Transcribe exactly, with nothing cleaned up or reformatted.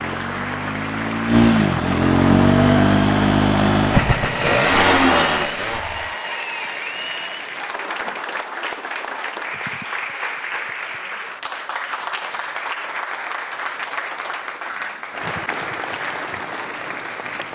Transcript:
(no speech)